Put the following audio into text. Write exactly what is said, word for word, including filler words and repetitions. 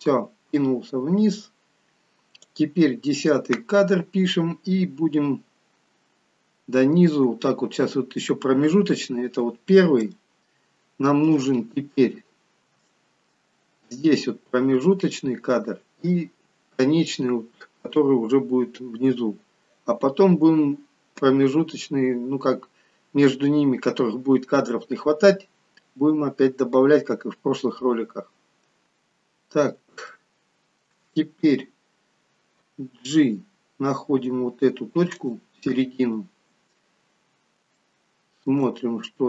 Все, кинулся вниз. Теперь десятый кадр пишем и будем до низу. Вот так вот сейчас вот еще промежуточный. Это вот первый. Нам нужен теперь здесь вот промежуточный кадр и конечный, вот, который уже будет внизу. А потом будем промежуточные, ну как между ними, которых будет кадров не хватать, будем опять добавлять, как и в прошлых роликах. Так, теперь G находим вот эту точку, середину. Смотрим, что